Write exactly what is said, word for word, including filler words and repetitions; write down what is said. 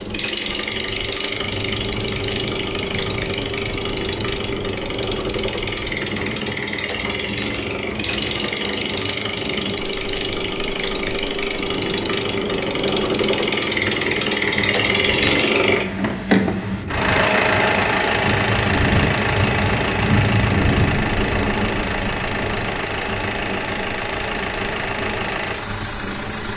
(no speech)